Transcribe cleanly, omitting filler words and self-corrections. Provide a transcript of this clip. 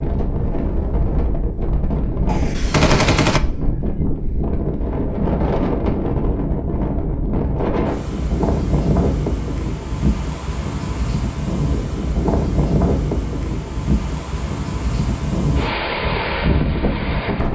(no speech)